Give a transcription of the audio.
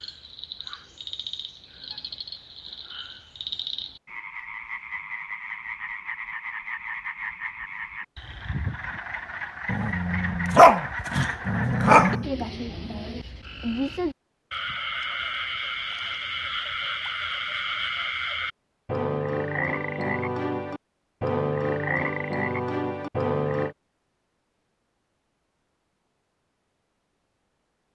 (no speech)